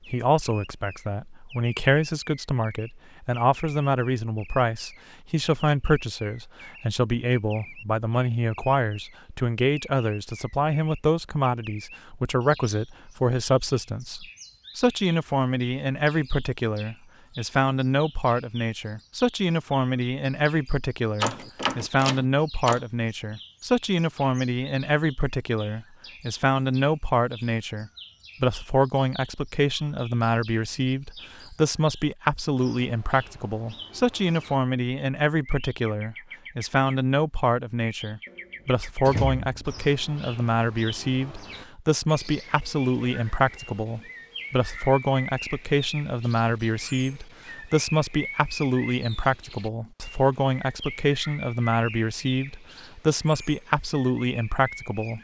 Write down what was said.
He also expects that, when he carries his goods to market and offers them at a reasonable price, he shall find purchasers, and shall be able, by the money he acquires, to engage others to supply him with those commodities which are requisite for his subsistence. Such uniformity in every particular is found in no part of nature. Such uniformity in every particular is found in no part of nature. Such uniformity in every particular is found in no part of nature. But if the foregoing explication of the matter be received, this must be absolutely impracticable. Such uniformity in every particular is found in no part of nature. But if the foregoing explication of the matter be received, this must be absolutely impracticable. But if the foregoing explication of the matter be received, this must be absolutely impracticable. If the foregoing explication of the matter be received, this must be absolutely impracticable.